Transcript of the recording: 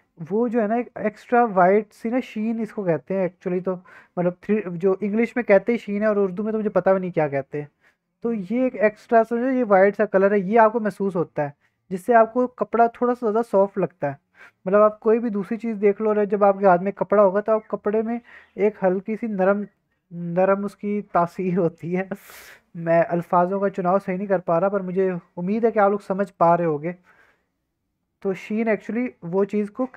वो जो है ना एक एक्स्ट्रा वाइट सी ना शीन इसको कहते हैं एक्चुअली, तो मतलब जो इंग्लिश में कहते ही शीन है और उर्दू में तो मुझे पता भी नहीं क्या कहते हैं। तो ये एक एक्स्ट्रा सा जो ये वाइट सा कलर है ये आपको महसूस होता है, जिससे आपको कपड़ा थोड़ा सा ज़्यादा सॉफ्ट लगता है। मतलब आप कोई भी दूसरी चीज़ देख लो, जब आपके हाथ में कपड़ा होगा तो आप कपड़े में एक हल्की सी नरम उसकी तासीर होती है। मैं अल्फाजों का चुनाव सही नहीं कर पा रहा, पर मुझे उम्मीद है कि आप लोग समझ पा रहे होगे। तो शीन एक्चुअली वो चीज़ को